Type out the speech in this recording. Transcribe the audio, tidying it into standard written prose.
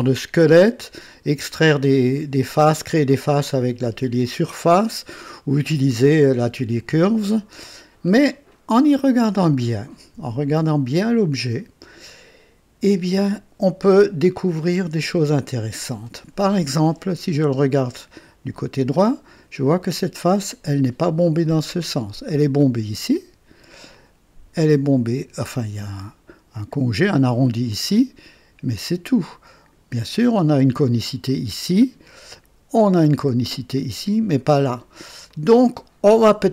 de squelettes, extraire des faces, créer des faces avec l'atelier surface ou utiliser l'atelier curves. Mais en y regardant bien, l'objet, eh bien, on peut découvrir des choses intéressantes. Par exemple, si je le regarde du côté droit, je vois que cette face, elle n'est pas bombée dans ce sens. Elle est bombée ici. Elle est bombée, enfin, il y a un congé, un arrondi ici, mais c'est tout. Bien sûr, on a une conicité ici, on a une conicité ici, mais pas là. Donc, on va peut-être